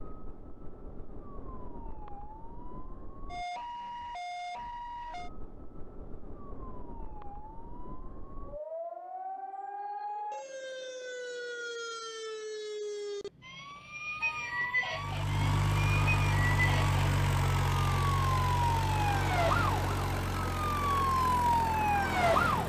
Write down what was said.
(no speech)